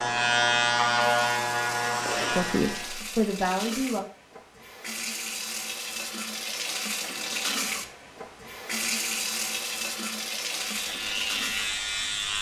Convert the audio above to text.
For the vowels, you look.